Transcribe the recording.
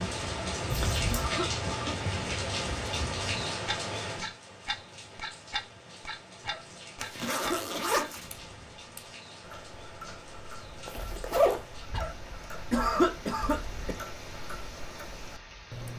(no speech)